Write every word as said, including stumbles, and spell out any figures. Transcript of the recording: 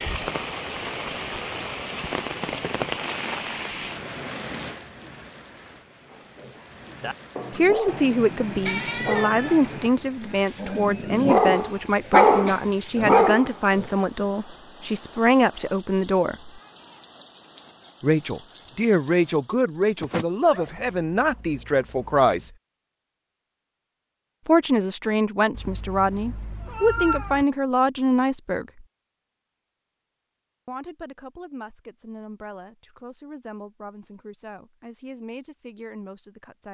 Curious to see who it could be, with a lively instinctive advance towards any event which might break the monotony she had begun to find somewhat dull, she sprang up to open the door. "Rachel, dear Rachel, good Rachel, for the love of heaven, not these dreadful cries!" "Fortune is a strange wench, Mister Rodney. Who would think of finding her lodged in an iceberg?" He wanted but a couple of muskets and an umbrella to closely resemble Robinson Crusoe, as he is made to figure in most of the cut